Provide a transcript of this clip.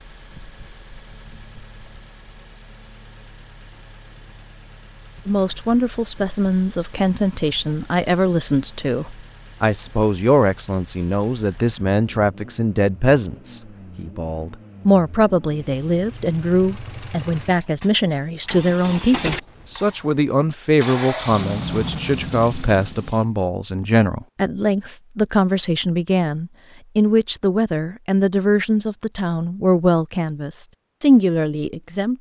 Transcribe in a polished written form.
Most wonderful specimens of cantation I ever listened to. I suppose your excellency knows that this man traffics in dead peasants, he bawled. More probably they lived and grew and went back as missionaries to their own people. Such were the unfavorable comments which Chichikov passed upon balls in general. At length the conversation began, in which the weather and the diversions of the town were well canvassed. Singularly exempt